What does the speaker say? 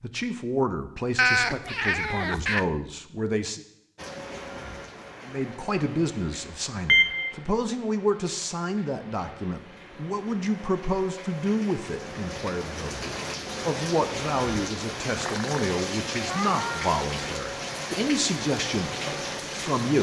The chief warder placed his spectacles upon his nose, where they made quite a business of signing. Supposing we were to sign that document, what would you propose to do with it? Inquired Toby. Of what value is a testimonial which is not voluntary? Any suggestion from you?